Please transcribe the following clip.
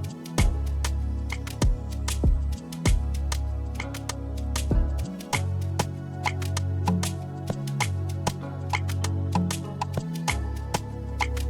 (no speech)